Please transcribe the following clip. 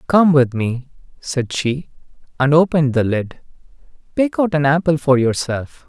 "Come with me," said she, and opened the lid. "Pick out an apple for yourself."